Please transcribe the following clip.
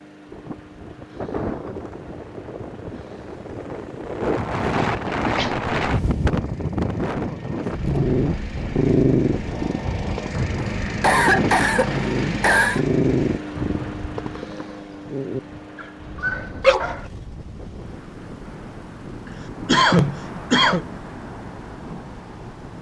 (no speech)